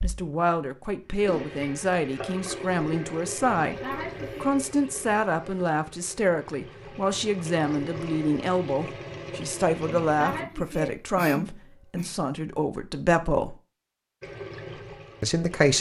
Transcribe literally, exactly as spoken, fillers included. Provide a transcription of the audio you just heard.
Mister Wilder, quite pale with anxiety, came scrambling to her side. Constance sat up and laughed hysterically while she examined a bleeding elbow. She stifled a laugh of prophetic triumph and sauntered over to Beppo. As in the case